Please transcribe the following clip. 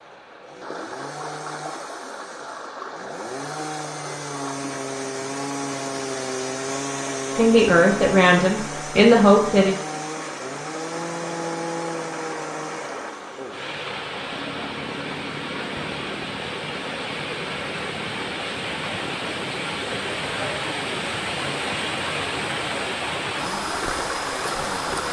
The earth at random in the hope that it